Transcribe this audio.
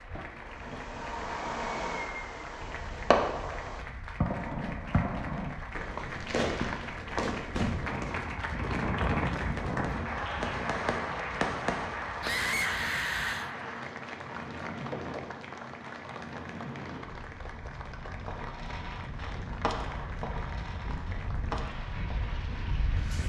(no speech)